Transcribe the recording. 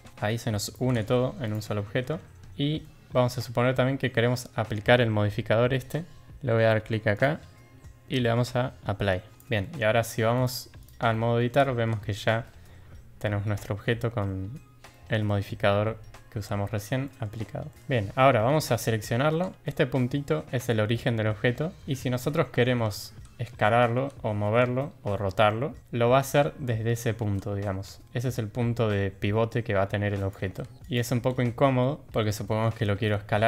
Ahí se nos une todo en un solo objeto. Y vamos a suponer también que queremos aplicar el modificador este. Le voy a dar clic acá y le damos a Apply. Bien, y ahora si vamos al modo editar, vemos que ya tenemos nuestro objeto con el modificador que usamos recién aplicado. Bien, ahora vamos a seleccionarlo. Este puntito es el origen del objeto y si nosotros queremos escalarlo o moverlo o rotarlo, lo va a hacer desde ese punto, digamos. Ese es el punto de pivote que va a tener el objeto. Y es un poco incómodo porque supongamos que lo quiero escalar